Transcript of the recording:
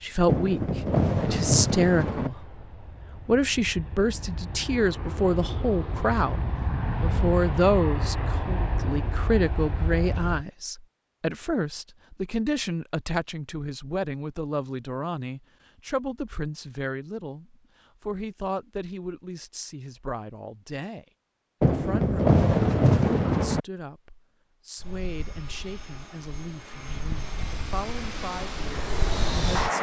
She felt weak and hysterical. What if she should burst into tears before the whole crowd, before those coldly critical grey eyes? At first the condition attaching to his wedding with the lovely Dorani troubled the Prince very little, for he thought that he would at least see his bride all day. The front row stood up, swayed and shaken as a leaf in the wind. The following 5 years